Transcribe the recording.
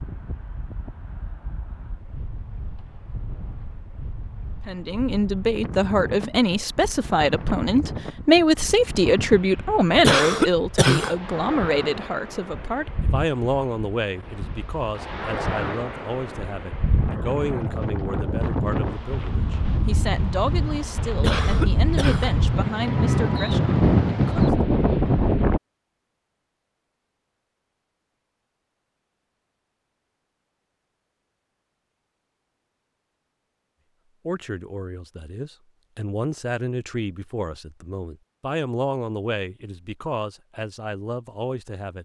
Pending in debate the heart of any specified opponent, may with safety attribute all manner of ill to the agglomerated hearts of a party. If I am long on the way, it is because, as I love always to have it, the going and coming were the better part of the pilgrimage. He sat doggedly still at the end of the bench behind Mr. Gresham. Orchard orioles, that is, and one sat in a tree before us at the moment. If I am long on the way, it is because, as I love always to have it,